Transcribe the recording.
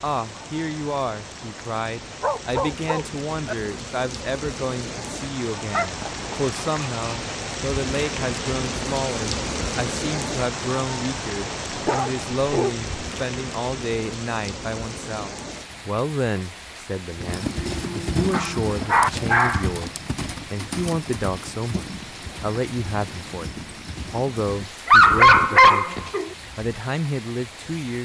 "Ah, here you are," he cried. I began to wonder if I was ever going to see you again, for somehow, though the lake has grown smaller, I seem to have grown weaker, and it is lonely spending all day and night by oneself. "Well then," said the man, "if you are sure that the chain is yours, and if you want the dog so much, I'll let you have him for it, although he's worth the fortune." By the time he had lived 2 years